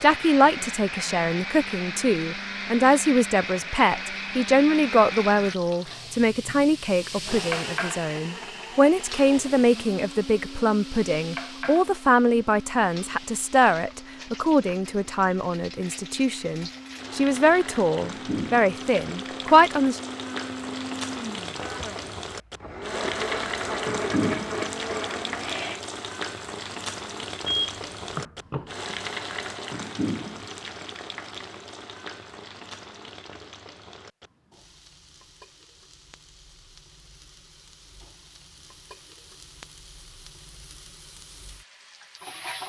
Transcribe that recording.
Jackie liked to take a share in the cooking too, and as he was Deborah's pet, he generally got the wherewithal to make a tiny cake or pudding of his own. When it came to the making of the big plum pudding, all the family by turns had to stir it, according to a time-honoured institution. She was very tall, very thin, quite